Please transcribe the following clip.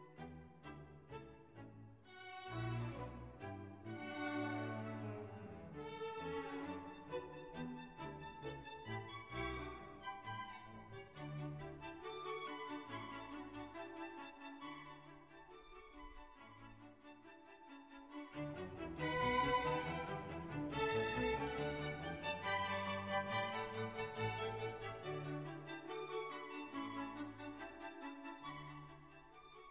(no speech)